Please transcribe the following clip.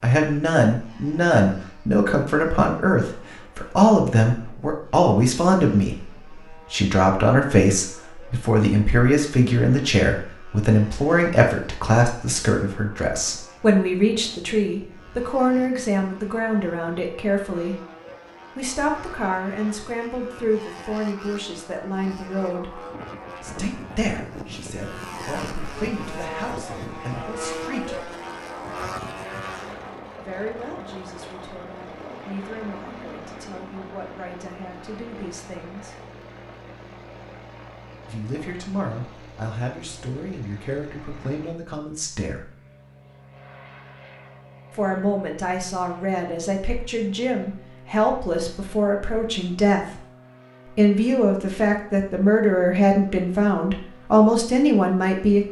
I had none, no comfort upon earth, for all of them were always fond of me." She dropped on her face before the imperious figure in the chair with an imploring effort to clasp the skirt of her dress. When we reached the tree, the coroner examined the ground around it carefully. We stopped the car and scrambled through the thorny bushes that lined the road. "Stay there," she said, "or I'll complain to the house and the whole street." "Very well," Jesus retorted. "Neither am I going to tell you what right I have to do these things." "If you live here tomorrow, I'll have your story and your character proclaimed on the common stair." For a moment I saw red as I pictured Jim, helpless before approaching death. In view of the fact that the murderer hadn't been found, almost anyone might be